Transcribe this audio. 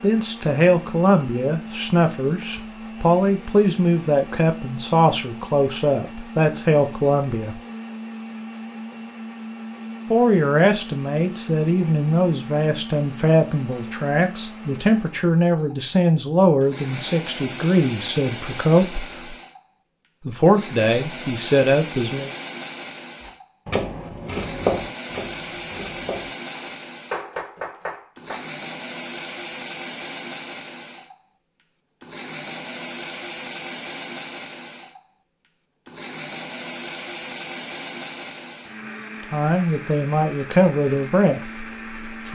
Thence to hail Columbia, Snuffers. Polly, please move that cup and saucer close up. That's hail Columbia. Fourier estimates that even in those vast unfathomable tracts, the temperature never descends lower than 60 degrees, said Procope. The fourth day, he set up his time that they might recover their breath.